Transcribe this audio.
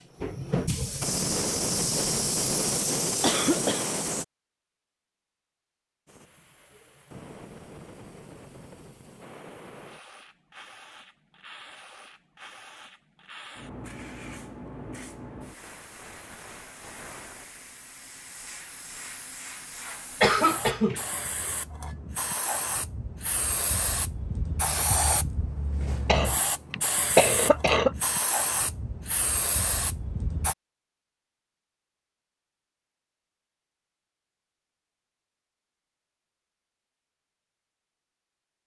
(no speech)